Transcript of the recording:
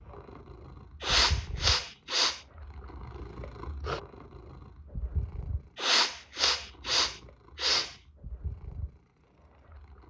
(no speech)